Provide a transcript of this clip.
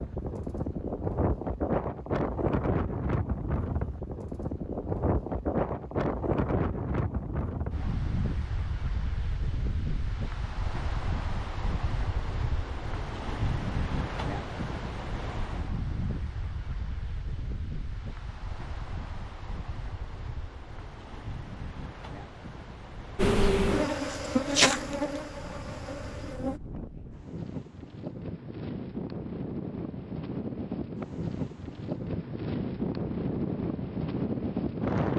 (no speech)